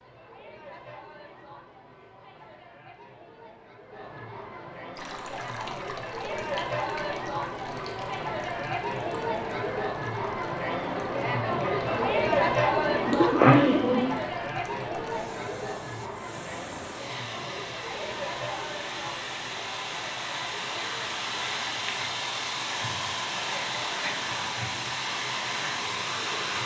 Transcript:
(no speech)